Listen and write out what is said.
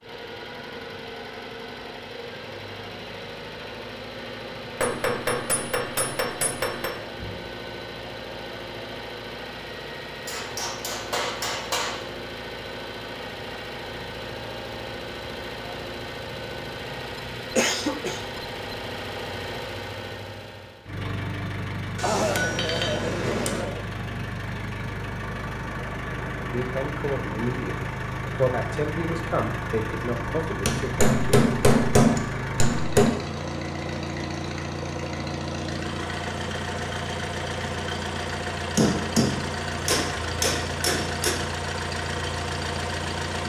We can call it immediately. When activity was come, they could not possibly sit down here.